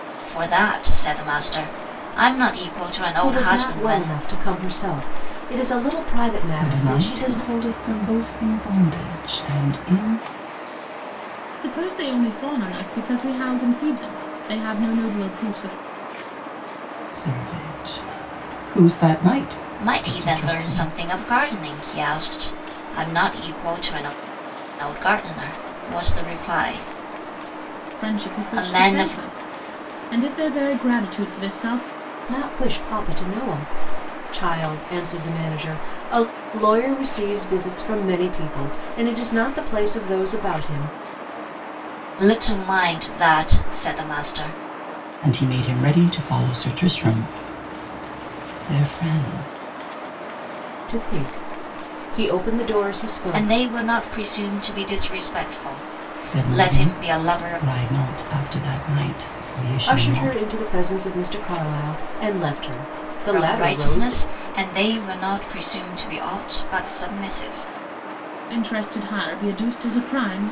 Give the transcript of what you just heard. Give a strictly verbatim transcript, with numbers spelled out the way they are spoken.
For that, said the master, I'm not equal to an old husbandman. Well enough to come herself. It is a little private matter. The night holdeth them both in bondage and in... Suppose they only fawn on us because we house and feed them. They have no nobler proofs of... Servage. Who's that knight? Might he then learn something of gardening, he asked. I'm not equal to an old gardener, was the reply. Friendship is which to save us. And if their very gratitude for this self... Not wish Papa to know him. Child, answered the manager, a lawyer receives visits from many people, and it is not the place of those about him. Little mind that, said the master. And he made him ready to follow Sir Tristram, their friend. To think. He opened the door as he spoke. And they will not presume to be disrespectful. Said Let him be a lover. Ride not after that night. Ushered her into the presence of Mister Carlyle, and left her. The latter righteousness, rose, and they will not presume to be aught but submissive. Interested hire be adduced as a crime,